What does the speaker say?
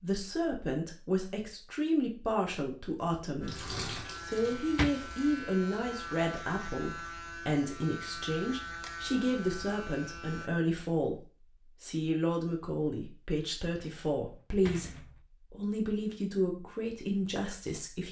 The serpent was extremely partial to autumn, so he gave Eve a nice red apple, and in exchange she gave the serpent an early fall. See Lord Macaulay, page 34. Please, only believe you do a great injustice if